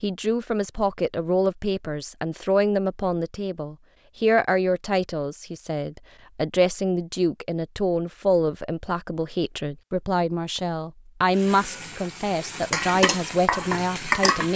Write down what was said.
He drew from his pocket a roll of papers, and throwing them upon the table, "Here are your titles," he said, addressing the Duke in a tone full of implacable hatred. Replied Martial, "I must confess that the drive has whetted my appetite